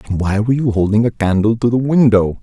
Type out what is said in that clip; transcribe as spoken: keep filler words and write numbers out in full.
And why were you holding a candle to the window?